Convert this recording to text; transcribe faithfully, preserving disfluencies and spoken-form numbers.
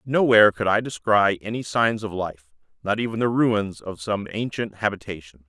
Nowhere could I descry any signs of life, not even the ruins of some ancient habitation.